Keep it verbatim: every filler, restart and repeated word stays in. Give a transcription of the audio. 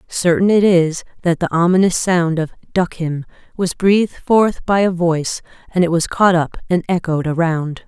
Certain it is that the ominous sound of "duck him" was breathed forth by a voice, and it was caught up and echoed around.